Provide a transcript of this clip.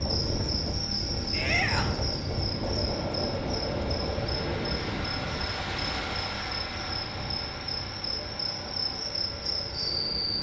(no speech)